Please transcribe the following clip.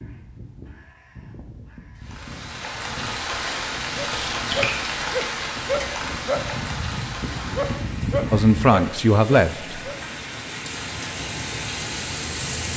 1,000 francs you have left.